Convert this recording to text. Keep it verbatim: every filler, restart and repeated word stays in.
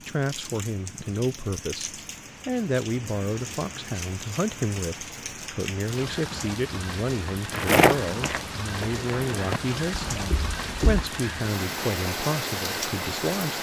traps for him to no purpose, and that we borrowed a foxhound to hunt him with, but nearly succeeded in running him to a burrow in a neighboring rocky hillside, whence we found it quite impossible to dislodge